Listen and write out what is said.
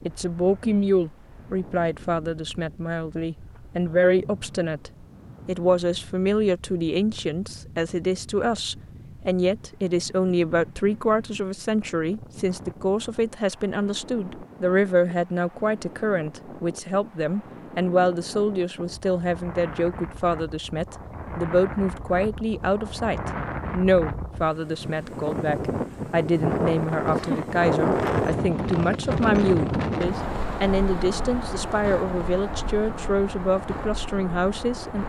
"It's a balky mule," replied Father De Smet mildly, "and very obstinate. It was as familiar to the ancients as it is to us, and yet it is only about 3/4 of a century since the cause of it has been understood." The river had now quite a current, which helped them, and while the soldiers were still having their joke with Father De Smet, the boat moved quietly out of sight. "No," Father De Smet called back. "I didn't name her after the Kaiser. I think too much of my mule." And in the distance the spire of a village church rose above the clustering houses and